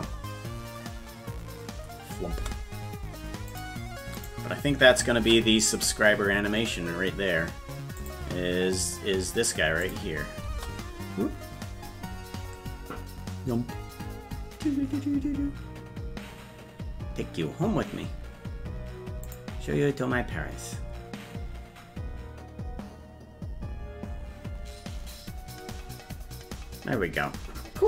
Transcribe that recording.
Flump. But I think that's going to be the subscriber animation right there. Is this guy right here. Whoop. Yump. Take you home with me. Show you to my parents. There we go.